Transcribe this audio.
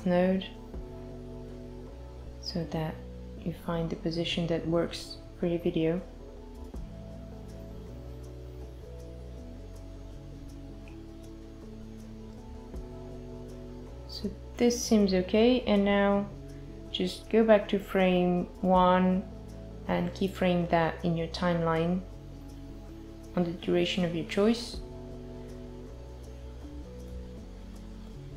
node so that you find the position that works for your video. So this seems okay, and now just go back to frame 1 and keyframe that in your timeline on the duration of your choice.